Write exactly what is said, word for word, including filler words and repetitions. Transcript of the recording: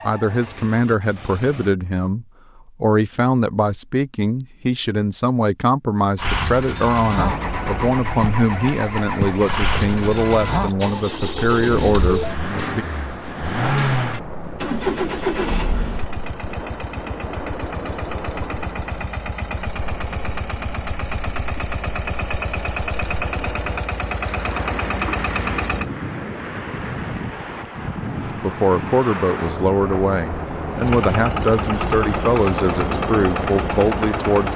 Either his commander had prohibited him, or he found that by speaking he should in some way compromise the credit or honor of one upon whom he evidently looked as being little less than one of a superior order. Before a quarter boat was lowered away, and with a half dozen sturdy fellows as its crew pulled boldly towards